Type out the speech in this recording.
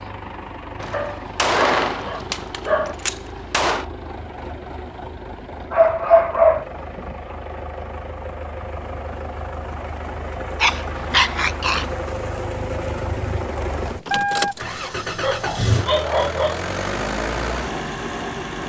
(no speech)